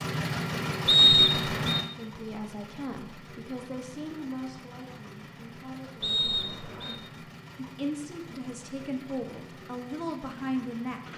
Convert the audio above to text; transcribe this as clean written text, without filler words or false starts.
quickly as I can, because they seem the most likely and probably the instinct has taken hold, a little behind the neck,